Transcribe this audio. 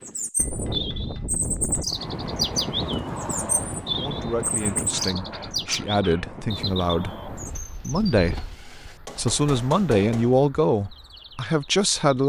More directly interesting, she added, thinking aloud. Monday. So soon as Monday and you all go. I have just had